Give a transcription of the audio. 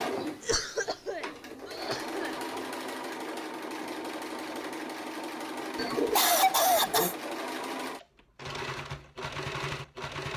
(no speech)